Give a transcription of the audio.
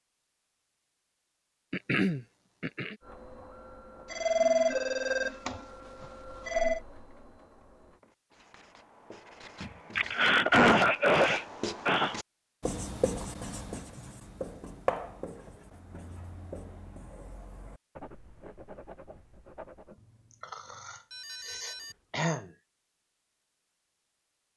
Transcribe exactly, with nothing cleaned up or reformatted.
(no speech)